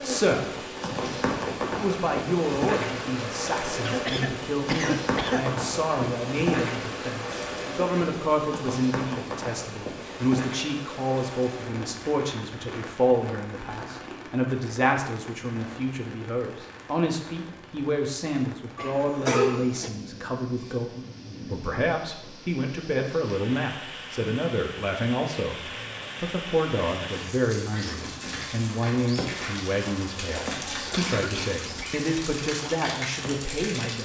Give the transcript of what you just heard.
Sir, it was by your orders these assassins came to kill me. I am sorry I made any defense. The government of Carthage was indeed detestable, and was the chief cause both of the misfortunes which had befallen her in the past, and of the disasters which were in the future to be hers. On his feet he wears sandals with broad leather lacings covered with gold. Or perhaps he went to bed for a little nap, said another, laughing also. But the poor dog was very hungry, and whining and wagging his tail, he tried to say, "It is but just that I should repay my